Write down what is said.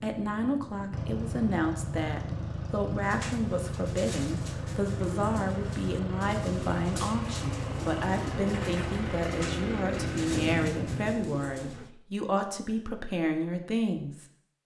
At 9 o'clock, it was announced that though raffling was forbidden, the bazaar would be enlivened by an auction. But I've been thinking that as you are to be married in February, you ought to be preparing your things.